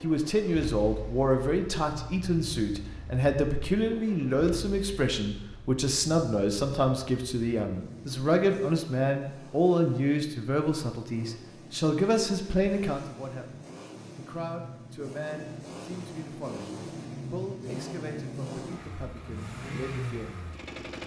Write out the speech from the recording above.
He was 10 years old, wore a very tight Eton suit, and had the peculiarly loathsome expression which a snub-nose sometimes gives to the young. This rugged, honest man, all unused to verbal subtleties, shall give us his plain account of what happened. The crowd, to a man, seemed to be the following. Bull excavated from beneath the publican, led the field.